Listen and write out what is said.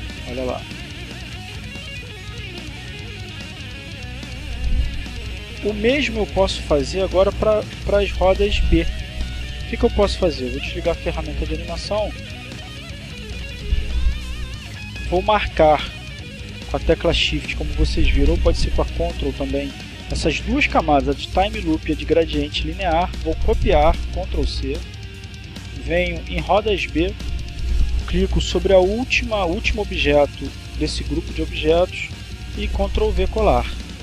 Ada Pak. O mesmo eu posso fazer agora para as rodas B. O que eu posso fazer? Eu vou desligar a ferramenta de animação. Vou marcar com a tecla Shift, como vocês viram, ou pode ser com a Ctrl também. Essas duas camadas, a de Time Loop e a de gradiente linear. Vou copiar, Ctrl C. Venho em rodas B. Clico sobre a último objeto desse grupo de objetos e Ctrl V colar.